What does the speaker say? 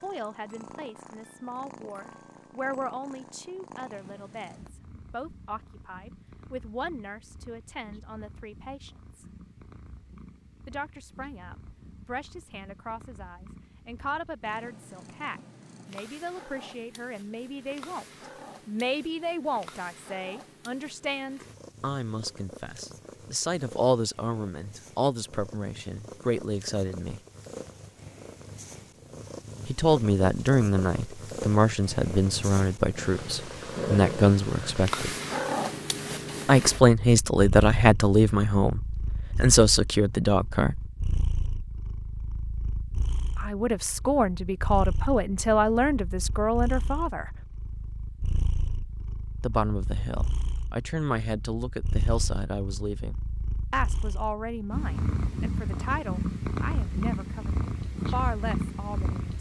Hoyle had been placed in a small ward where were only 2 other little beds, both occupied, with 1 nurse to attend on the 3 patients. The doctor sprang up, brushed his hand across his eyes, and caught up a battered silk hat. Maybe they'll appreciate her and maybe they won't. Maybe they won't, I say. Understand? I must confess, the sight of all this armament, all this preparation, greatly excited me. He told me that during the night, the Martians had been surrounded by troops, and that guns were expected. I explained hastily that I had to leave my home, and so secured the dog cart. I would have scorned to be called a poet until I learned of this girl and her father. The bottom of the hill. I turned my head to look at the hillside I was leaving. The last was already mine, and for the title, I have never covered it, far less all that it